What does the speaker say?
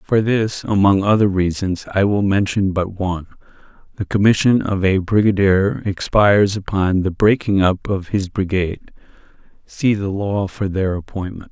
For this, among other reasons, I will mention but one. The commission of a brigadier expires upon the breaking up of his brigade. See the law for their appointment.